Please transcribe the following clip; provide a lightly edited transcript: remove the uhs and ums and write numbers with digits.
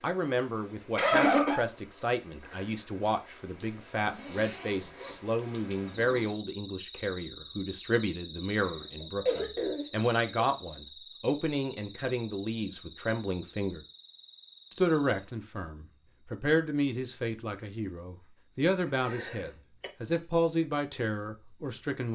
I remember with what half-suppressed excitement I used to watch for the big, fat, red-faced, slow-moving, very old English carrier who distributed the Mirror in Brooklyn. And when I got one, opening and cutting the leaves with trembling fingers, stood erect and firm, prepared to meet his fate like a hero, the other bowed his head, as if palsied by terror or stricken